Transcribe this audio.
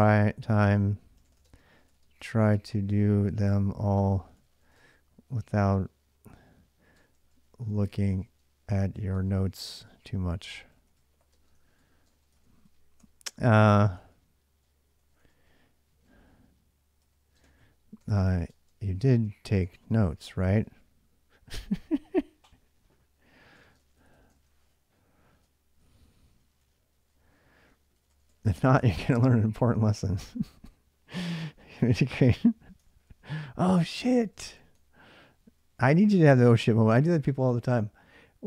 try to do them all without looking at your notes too much. You did take notes, right? If not, you're going to learn an important lesson. Oh, shit. I need you to have the oh shit moment. I do that to people all the time.